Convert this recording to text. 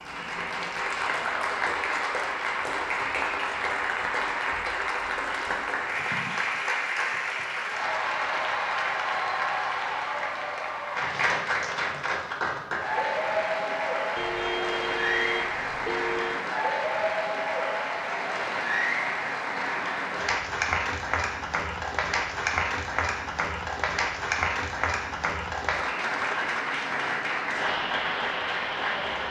(no speech)